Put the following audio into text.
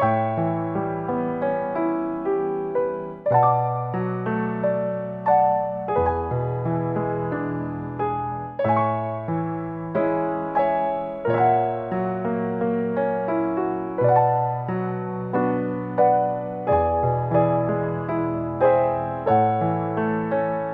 (no speech)